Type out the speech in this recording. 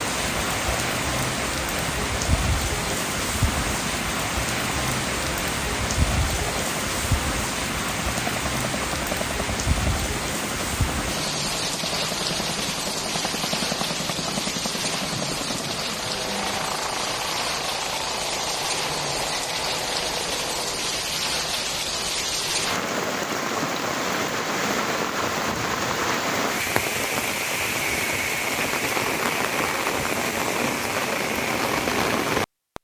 (no speech)